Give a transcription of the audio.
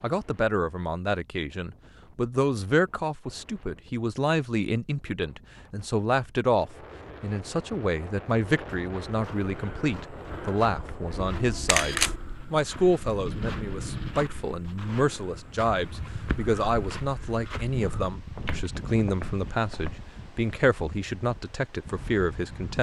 I got the better of him on that occasion, but though Zverkov was stupid, he was lively and impudent, and so laughed it off, and in such a way that my victory was not really complete. The laugh was on his side. My schoolfellows met me with spiteful and merciless jibes, because I was not like any of them, anxious to clean them from the passage, being careful he should not detect it for fear of his contempt.